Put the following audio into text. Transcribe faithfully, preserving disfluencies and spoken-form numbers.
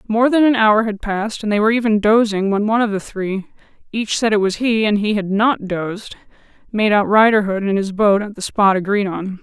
More than an hour had passed, and they were even dozing when one of the three, each said it was he and he had not dozed, made out Riderhood in his boat at the spot agreed on.